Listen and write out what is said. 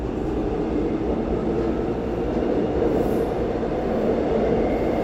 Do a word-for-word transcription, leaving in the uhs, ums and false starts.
(no speech)